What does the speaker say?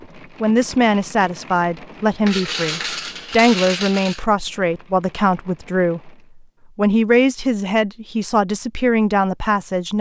When this man is satisfied, let him be free." Danglars remained prostrate while the Count withdrew. When he raised his head, he saw disappearing down the passage